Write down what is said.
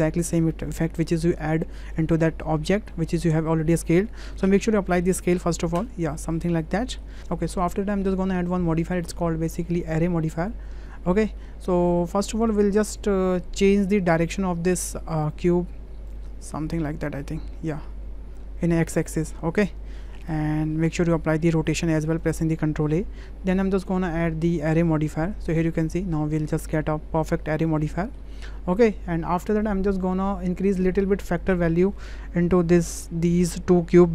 exactly same effect which is you add into that object which is you have already scaled. So make sure to apply the scale first of all, yeah, something like that. Okay, so after that I'm just gonna add one modifier, it's called basically array modifier. Okay, so first of all we'll just change the direction of this cube, something like that, I think, yeah, in x-axis. Okay, and make sure to apply the rotation as well, pressing the Ctrl A. Then I'm just gonna add the array modifier. So here you can see now we'll just get a perfect array modifier. Okay, and after that I'm just gonna increase little bit factor value into these two cube